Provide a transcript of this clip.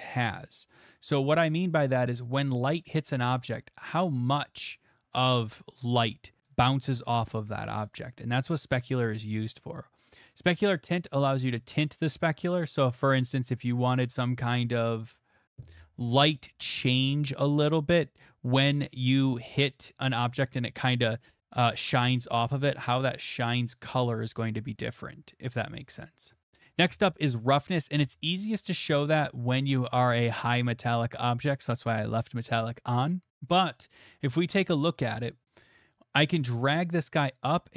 has. So what I mean by that is when light hits an object, how much of light bounces off of that object. And that's what specular is used for. Specular tint allows you to tint the specular. So for instance, if you wanted some kind of light change a little bit when you hit an object and it kind of shines off of it, how that shines color is going to be different, if that makes sense. Next up is roughness, and it's easiest to show that when you are a high metallic object, so that's why I left metallic on. But if we take a look at it, I can drag this guy up